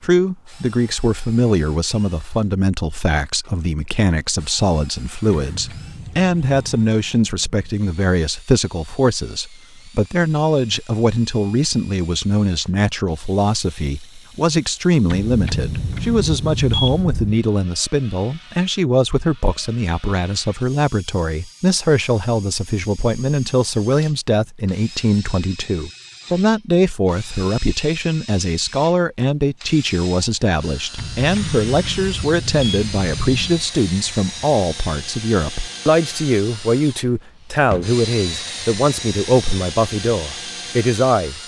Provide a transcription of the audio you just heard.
True, the Greeks were familiar with some of the fundamental facts of the mechanics of solids and fluids, and had some notions respecting the various physical forces, but their knowledge of what until recently was known as natural philosophy was extremely limited. She was as much at home with the needle and the spindle as she was with her books and the apparatus of her laboratory. Miss Herschel held this official appointment until Sir William's death in 1822. From that day forth, her reputation as a scholar and a teacher was established, and her lectures were attended by appreciative students from all parts of Europe. Obliged to you, were you to tell who it is that wants me to open my buffy door. It is I,